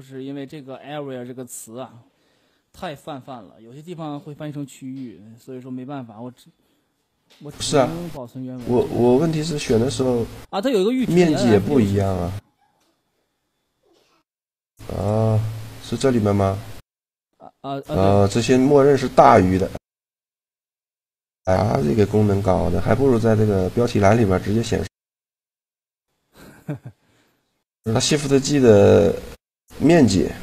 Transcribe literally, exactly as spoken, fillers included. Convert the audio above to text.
就是因为这个 area 这个词啊，太泛泛了，有些地方会翻译成区域，所以说没办法，我只我只能保存原文。我我问题是选的时候啊，它有一个域面积也不一样啊。啊，是这里面吗？啊啊啊！这些默认是大于的。啊，这个功能搞的，还不如在这个标题栏里边直接显示。它 Shift G 的面积